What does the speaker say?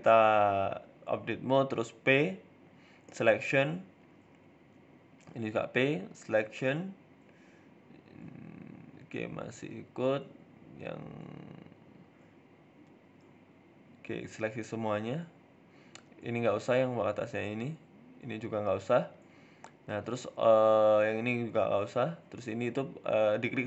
kita update mode, terus P selection, ini juga P selection. Oke, masih ikut yang oke, seleksi semuanya. Ini nggak usah yang atasnya ini juga nggak usah. Nah terus yang ini juga nggak usah. Terus ini itu diklik